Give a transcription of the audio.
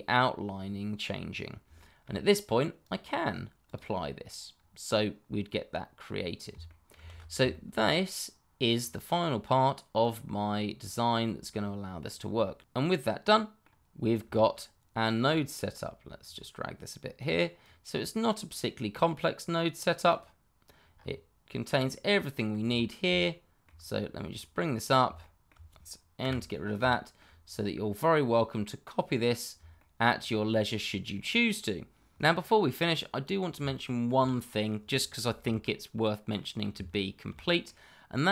outlining changing. And at this point, I can apply this. So we'd get that created. So this is the final part of my design that's going to allow this to work. And with that done, we've got our node set up. Let's just drag this a bit here. So it's not a particularly complex node setup. It contains everything we need here. So let me just bring this up and get rid of that so that you're very welcome to copy this at your leisure should you choose to. Now, before we finish, I do want to mention one thing just because I think it's worth mentioning to be complete. And